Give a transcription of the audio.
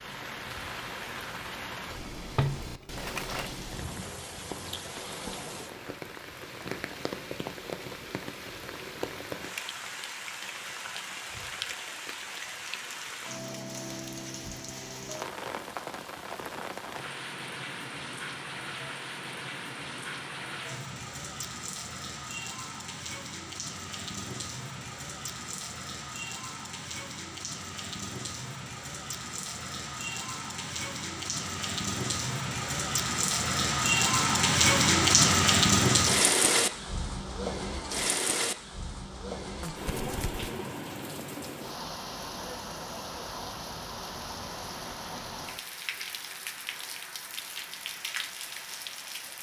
(no speech)